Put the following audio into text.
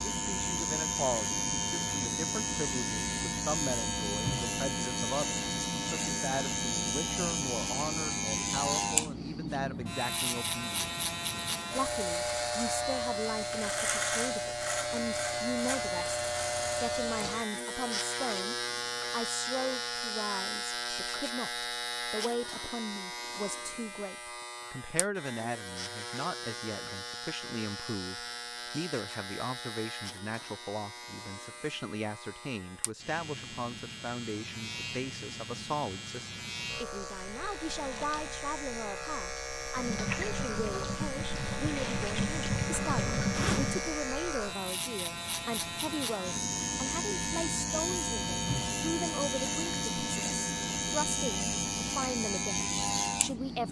This species of inequality consists in the different privileges which some men enjoy and the prejudice of others, such as that of being richer, more honored, more powerful, and even that of exacting obedience. Luckily, you still have life enough to take hold of it, and you know the rest. Getting my hands upon the stone, I strove to rise, but could not. The weight upon me was too great. Comparative anatomy has not as yet been sufficiently improved, neither have the observations of natural philosophy been sufficiently ascertained to establish upon such foundations the basis of a solid system. If we die now, we shall die traveling our path, and in the country where we perish, we may be born again. This time, we took the remainder of our gear and heavy rows, and having placed stones in them, threw them over the brink of the precipice, thrust in to find them again. Should we ever